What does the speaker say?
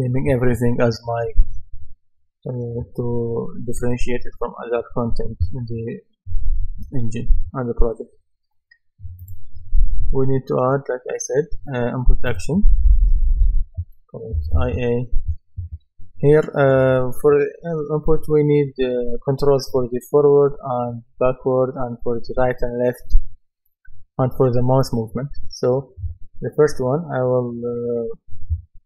naming everything as Mike to differentiate it from other content in the engine and the project. We need to add, like I said, input action. IA. Here for input we need controls for the forward and backward and for the right and left and for the mouse movement. So the first one I will